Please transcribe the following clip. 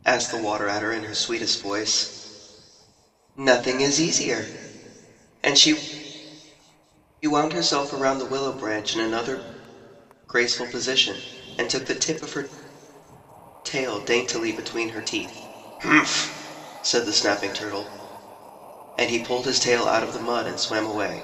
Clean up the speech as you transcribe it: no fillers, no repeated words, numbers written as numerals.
asked the Water Adder in her sweetest voice. "Nothing is easier." And she wound herself around the willow branch in another graceful position and took the tip of her tail daintily between her teeth. "Humph!" said the Snapping Turtle, and he pulled his tail out of the mud and swam away.